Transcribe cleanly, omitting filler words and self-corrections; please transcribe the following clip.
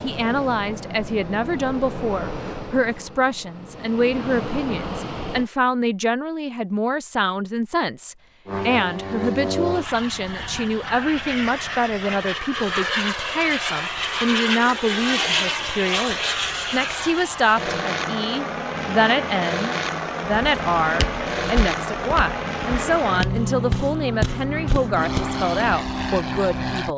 He analyzed, as he had never done before, her expressions and weighed her opinions, and found they generally had more sound than sense, and her habitual assumption that she knew everything much better than other people became tiresome when he did not believe in her superiority. Next he was stopped at E, then at N, then at R, and next at Y, and so on until the full name of Henry Hogarth was spelled out, or Good Evil.